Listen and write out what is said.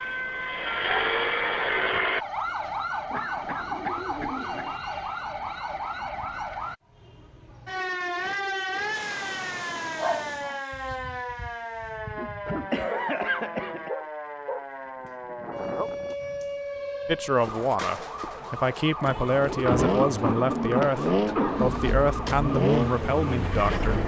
Pitcher of water. If I keep my polarity as it was when left the Earth, both the Earth and the Moon repel me, Doctor.